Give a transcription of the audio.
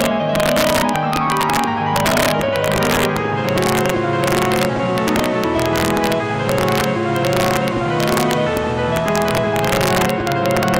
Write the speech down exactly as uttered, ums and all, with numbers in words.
(no speech)